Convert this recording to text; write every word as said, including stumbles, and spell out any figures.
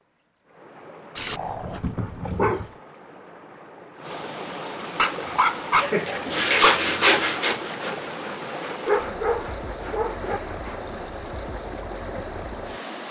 (no speech)